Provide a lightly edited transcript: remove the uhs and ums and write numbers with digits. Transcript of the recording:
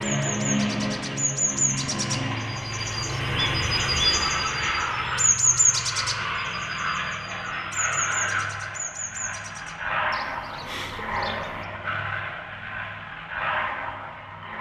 (no speech)